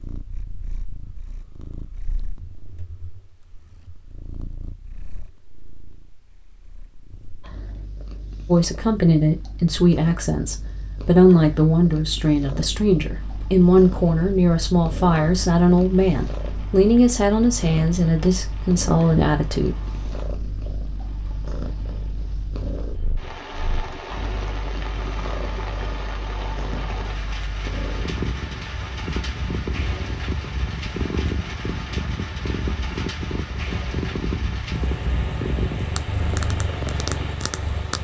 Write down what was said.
The voice accompanied it in sweet accents, but unlike the wondrous strain of the stranger. In one corner, near a small fire, sat an old man, leaning his head on his hands in a disconsolate attitude.